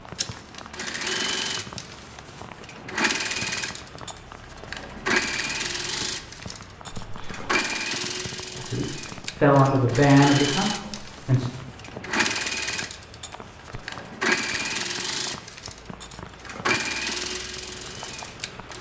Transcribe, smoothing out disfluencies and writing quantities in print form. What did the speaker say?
Fell onto the band of the tongue.